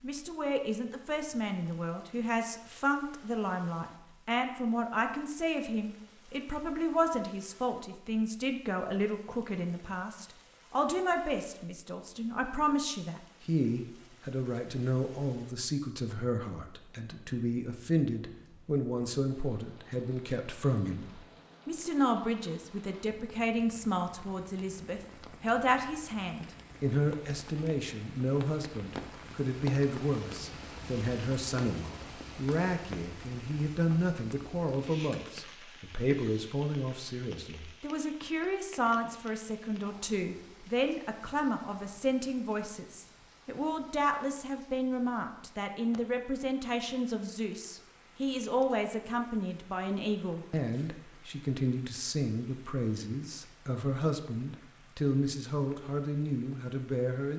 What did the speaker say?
Mr. Ware isn't the first man in the world who has funked the limelight, and from what I can see of him, it probably wasn't his fault if things did go a little crooked in the past. I'll do my best, Miss Dalston, I promise you that. He had a right to know all the secrets of her heart, and to be offended when one so important had been kept from him. Mr. Noel Bridges, with a deprecating smile towards Elizabeth, held out his hand. In her estimation, no husband could have behaved worse than had her son-in-law. Rackett and he have done nothing but quarrel for months. The paper is falling off seriously. There was a curious silence for a second or two, then a clamour of assenting voices. It will doubtless have been remarked that in the representations of Zeus, he is always accompanied by an eagle. And she continued to sing the praises of her husband till Mrs. Holt hardly knew how to bear her